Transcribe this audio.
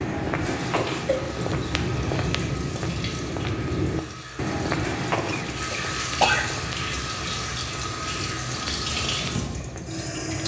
(no speech)